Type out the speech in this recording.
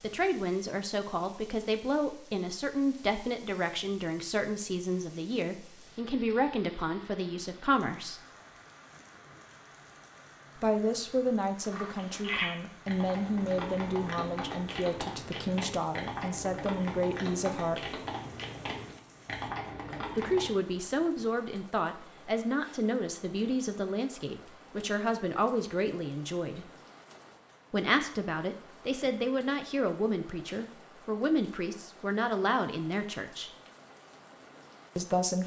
The trade winds are so called because they blow in a certain definite direction during certain seasons of the year and can be reckoned upon for the use of commerce. By this were the knights of the country come, and then he made them do homage and fealty to the king's daughter, and set them in great ease of heart. Lucretia would be so absorbed in thought as not to notice the beauties of the landscape, which her husband always greatly enjoyed. When asked about it, they said they would not hear a woman preacher, for women priests were not allowed in their church. Thus